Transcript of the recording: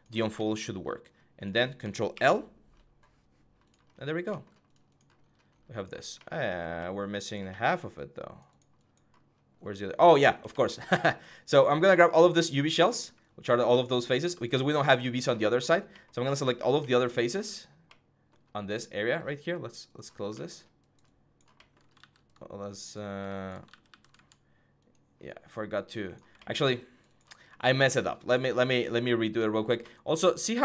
the unfold should work. And then Control L, and there we go. We have this. We're missing half of it though. Where's the other? Oh yeah, of course. So I'm gonna grab all of these UV shells, which are all of those faces, because we don't have UVs on the other side. So I'm gonna select all of the other faces on this area right here. Let's close this. Let's yeah, I forgot to actually. I messed it up. Let me redo it real quick. Also, see how